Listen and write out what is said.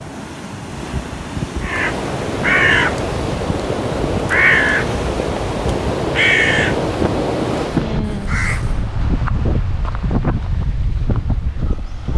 (no speech)